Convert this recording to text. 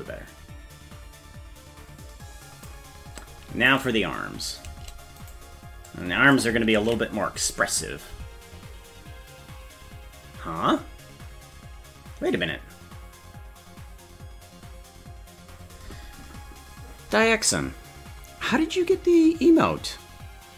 Better. Now for the arms. And the arms are going to be a little bit more expressive. Huh? Wait a minute. Diexon, how did you get the emote?